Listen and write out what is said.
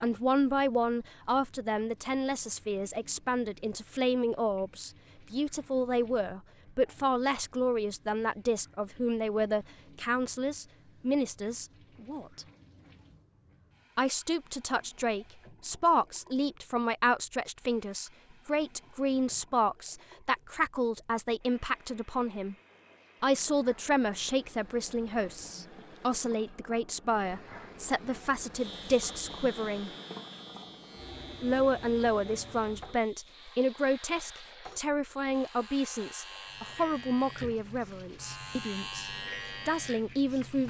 and one by one after them the 10 lesser spheres expanded into flaming orbs. Beautiful they were, but far less glorious than that disk of whom they were the counselors, ministers, what? I stooped to touch Drake. Sparks leaped from my outstretched fingers, great green sparks that crackled as they impacted upon him. I saw the tremor shake their bristling hosts, oscillate the great spire, set the faceted discs quivering. Lower and lower this plunge bent, in a grotesque, terrifying obeisance, a horrible mockery of reverence, dazzling even through